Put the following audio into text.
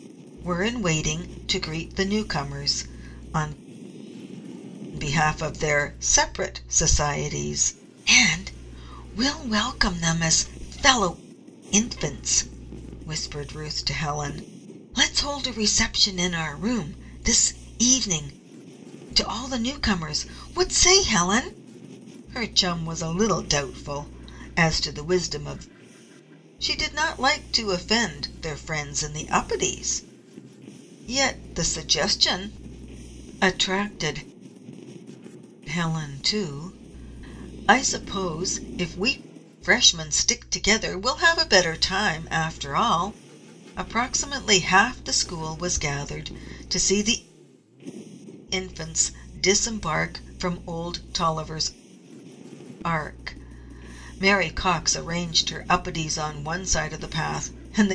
were in waiting to greet the newcomers on behalf of their separate societies, and we'll welcome them as fellow infants, whispered Ruth to Helen. Let's hold a reception in our room this evening to all the newcomers. What say, Helen? Her chum was a little doubtful as to the wisdom of. She did not like to offend their friends in the Uppities. Yet the suggestion attracted Helen too. I suppose if we freshmen stick together, we'll have a better time after all. Approximately half the school was gathered to see the infants disembark from old Tolliver's ark. Mary Cox arranged her Uppities on one side of the path, and the